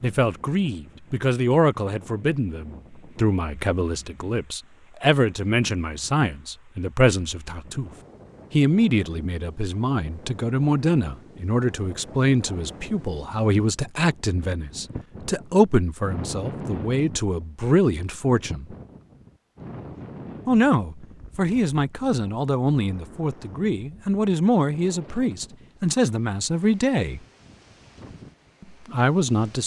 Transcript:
They felt grieved because the oracle had forbidden them, through my Kabbalistic lips, ever to mention my science in the presence of Tartuffe. He immediately made up his mind to go to Modena in order to explain to his pupil how he was to act in Venice, to open for himself the way to a brilliant fortune. Oh no, for he is my cousin, although only in the 4th degree, and what is more, he is a priest, and says the Mass every day. I was not